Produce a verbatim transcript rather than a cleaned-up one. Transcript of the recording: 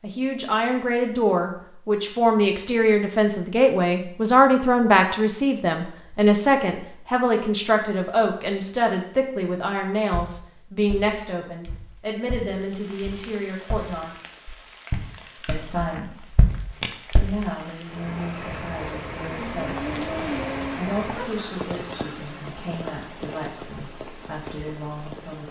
A huge iron-grated door, which formed the exterior defence of the gateway, was already thrown back to receive them, and a second, heavily constructed of oak and studded thickly with iron nails, being next opened, admitted them into the interior courtyard. There was silence, for now there was no need to hide this weird sight, and all the social virtues in her came out delightfully after their long solitude.